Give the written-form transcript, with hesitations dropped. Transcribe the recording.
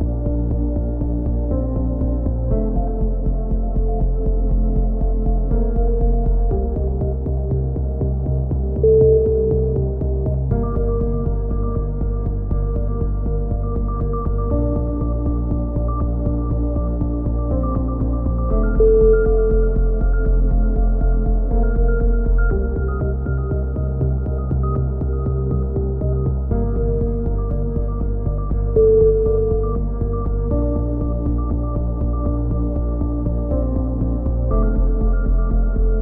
(no speech)